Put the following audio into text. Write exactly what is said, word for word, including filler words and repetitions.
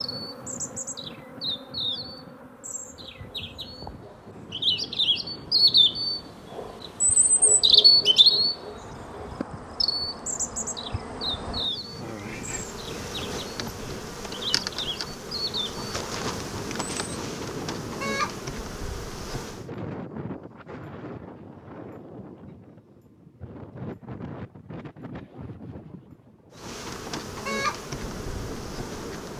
(no speech)